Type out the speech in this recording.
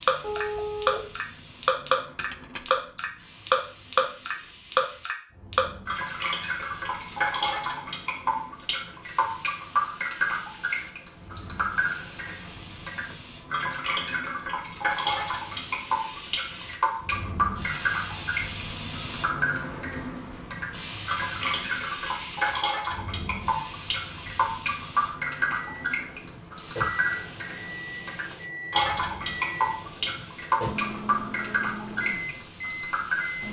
Okay.